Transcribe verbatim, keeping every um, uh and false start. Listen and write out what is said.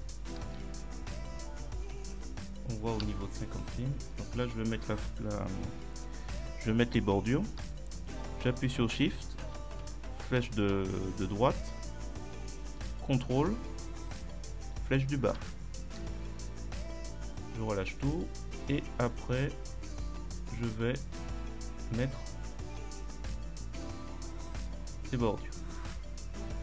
On voit au niveau de cinquante films. Donc là, je vais mettre la, la je vais mettre les bordures. J'appuie sur Shift, flèche de, de droite, contrôle, flèche du bas. Je relâche tout et après, je vais mettre ces bordures.